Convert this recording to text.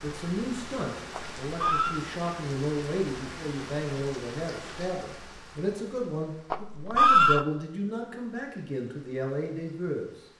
It's a new stunt. Electrically shocking an old lady before you bang her over the head or stab her. But it's a good one. Why the devil did you not come back again to the Allée des Veuves?